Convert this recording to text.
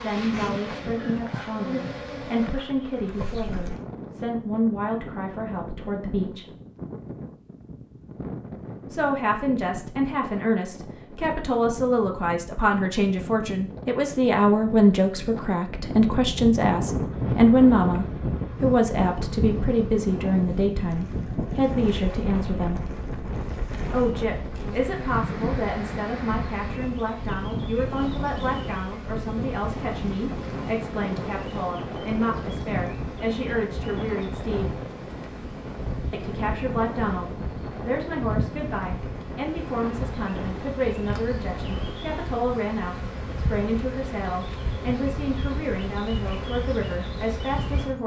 Then Dolly, striking out strongly, and pushing Kitty before her, sent one wild cry for help toward the beach. So, half in jest and half in earnest, Capitola soliloquized upon her change of fortune. It was the hour when jokes were cracked and questions asked, and when Mamma, who was apt to be pretty busy during the daytime, had leisure to answer them. "Oh, Gyp, is it possible that instead of my capturing Black Donald, you are going to let Black Donald or somebody else catch me?" exclaimed Capitola, in mock despair, as she urged her wearied steed. "I'd like to capture Black Donald. There's my horse, good-bye." And before Mrs. Condiment could raise another objection, Capitola ran out, sprang into her saddle, and was seen careering down the hill toward the river as fast as her horse